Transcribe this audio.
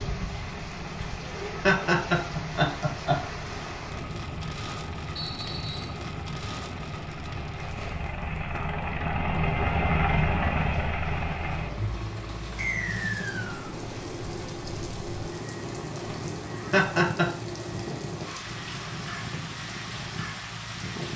(no speech)